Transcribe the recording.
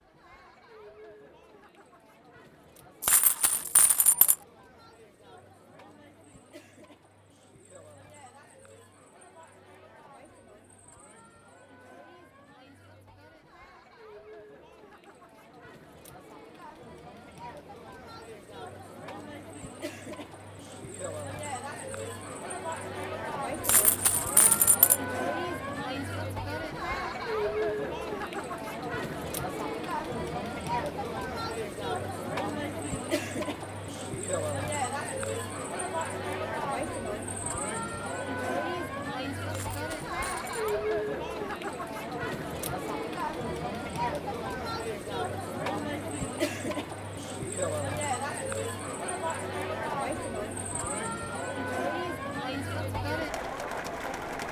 (no speech)